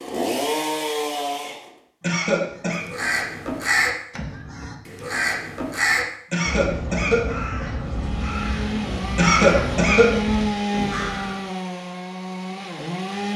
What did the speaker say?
(no speech)